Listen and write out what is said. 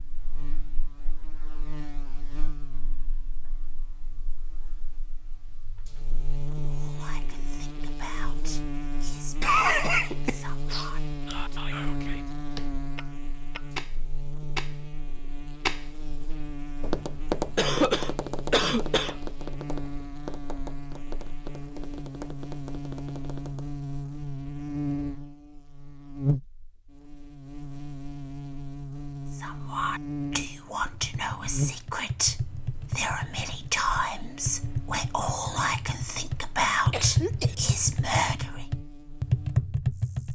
All I can think about is murdering someone. Okay. Someone, do you want to know a secret? There are many times where all I can think about is murdering.